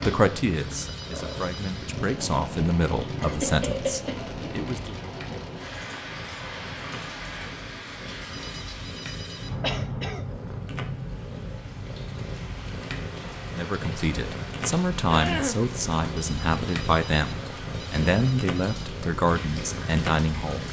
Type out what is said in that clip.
The Critias is a fragment which breaks off in the middle of the sentence. It was never completed. Summertime, Southside was inhabited by them, and then they left their gardens and dining hall.